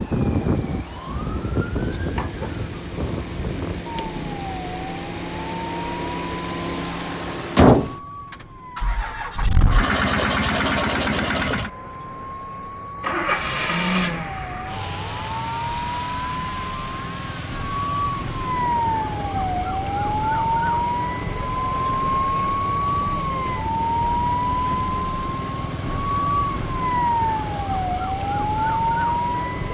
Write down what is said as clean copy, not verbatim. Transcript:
(no speech)